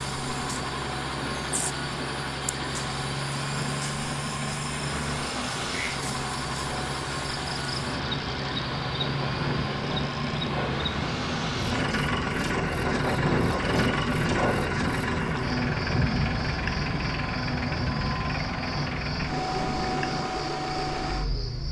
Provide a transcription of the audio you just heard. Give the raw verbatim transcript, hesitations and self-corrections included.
(no speech)